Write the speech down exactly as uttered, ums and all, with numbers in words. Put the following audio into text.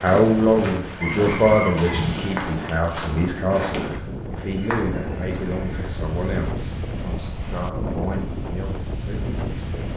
How long would your father wish to keep his house and his castle if he knew that they belonged to someone else? asked the gardener, winding me up so piteously.